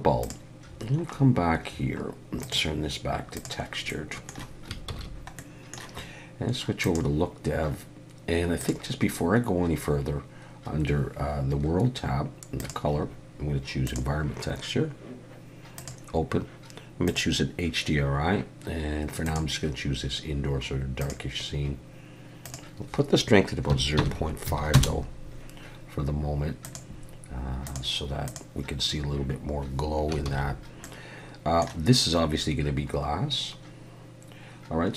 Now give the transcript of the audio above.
bulb. We'll come back here and turn this back to textured. And switch over to Look Dev. And I think just before I go any further, under the World tab and the color, I'm going to choose Environment Texture. Open. I'm going to choose an HDRI. And for now, I'm just going to choose this indoor sort of darkish scene. We'll put the strength at about 0.5 though for the moment, so that we can see a little bit more glow in that. This is obviously going to be glass. All right.